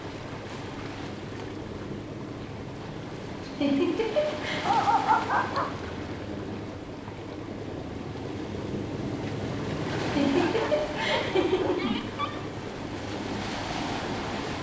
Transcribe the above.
(no speech)